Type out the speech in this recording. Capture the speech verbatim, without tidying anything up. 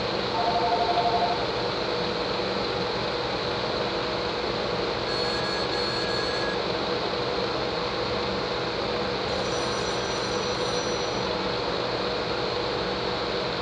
(no speech)